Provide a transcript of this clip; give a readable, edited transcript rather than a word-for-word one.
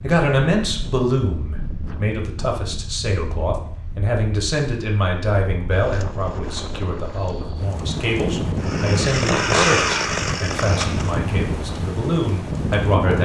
I got an immense balloon made of the toughest sailcloth, and having descended in my diving bell and properly secured the hull with enormous cables, I ascended to the surface and fastened my cables to the balloon. I brought her